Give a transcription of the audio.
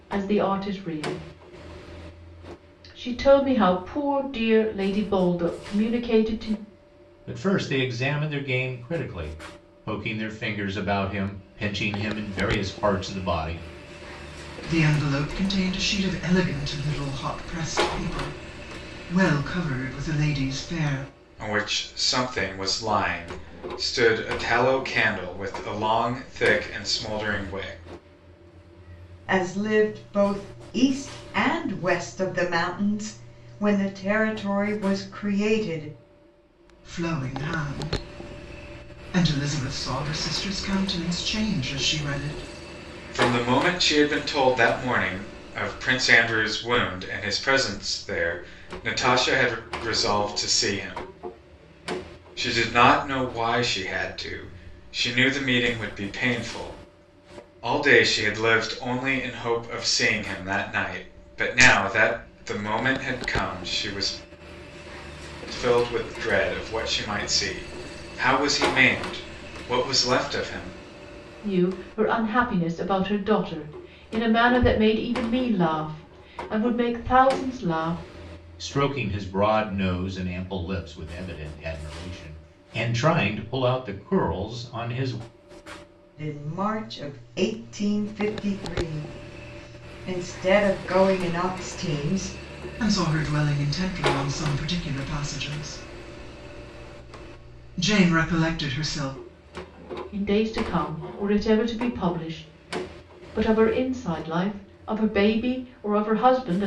as the art is real. She told me how poor dear Lady Baldock communicated to... But first they examined their game critically, poking their fingers about him, pinching him in various parts of the body. The envelope contained a sheet of elegant little hot-pressed paper, well covered with a lady's fair, on which something was lying, stood a tallow candle with a long, thick, and smouldering wick. As lived both east and west of the mountains when the territory was created. Flowing hand. And Elizabeth saw her sister's countenance change as she read it. From the moment she had been told that morning of Prince Andrew's wound and his presence there, Natasha had resolved to see him. She did not know why she had to. She knew the meeting would be painful. All day she had lived only in hope of seeing him that night, but now that the moment had come, she was filled with dread of what she might see. How was he maimed? What was left of him? Knew her unhappiness about her daughter in a manner that made even me laugh, and would make thousands laugh. Stroking his broad nose and ample lips with evident admiration, and trying to pull out the curls on his... In March of 1853, instead of going in ox teams, and saw her dwelling intently on some particular passages. Jane recollected herself in days to come, were it ever to be published, but of her inside life, of her baby, or of her husband